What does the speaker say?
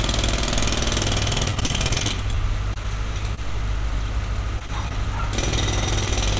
(no speech)